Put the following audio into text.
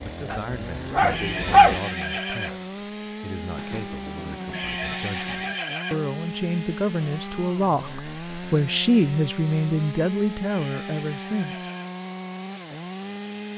This Iron Man is an automatic task. It is not capable of exercising judgment. Girl chained the governess to a rock, where she has remained in deadly terror ever since.